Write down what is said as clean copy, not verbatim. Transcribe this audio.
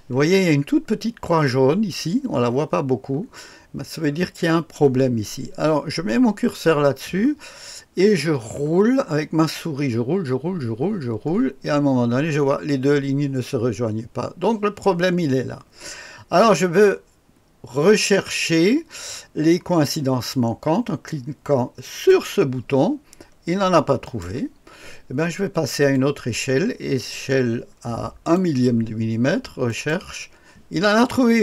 Vous voyez, il y a une toute petite croix jaune ici, on ne la voit pas beaucoup. Ça veut dire qu'il y a un problème ici. Alors, je mets mon curseur là-dessus et je roule avec ma souris. Je roule, et à un moment donné, je vois les deux lignes ne se rejoignent pas. Donc, le problème, il est là. Alors, je veux rechercher les coïncidences manquantes en cliquant sur ce bouton. Il n'en a pas trouvé. Eh bien, je vais passer à une autre échelle à 1 millième de millimètre, recherche. Il en a trouvé